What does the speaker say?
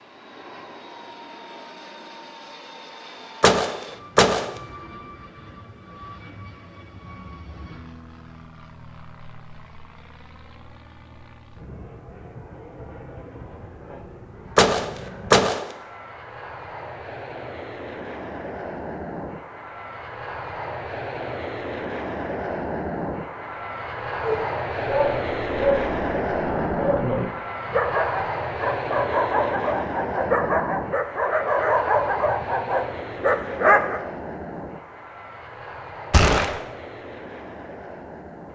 (no speech)